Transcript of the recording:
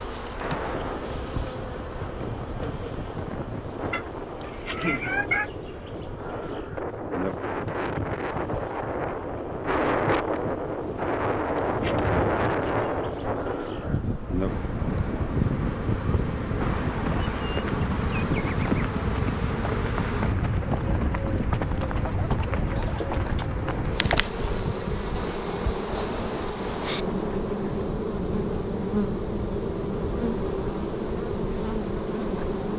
Nope.